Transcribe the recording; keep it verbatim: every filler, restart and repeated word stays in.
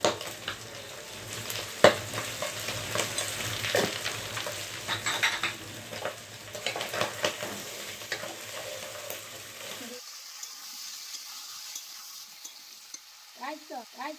Right, so, right.